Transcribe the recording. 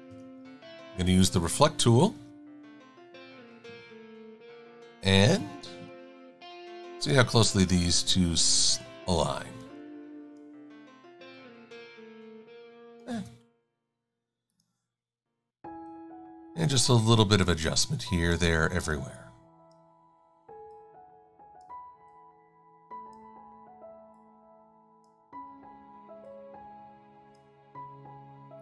I'm going to use the reflect tool and see how closely these two align. And just a little bit of adjustment here, there, everywhere.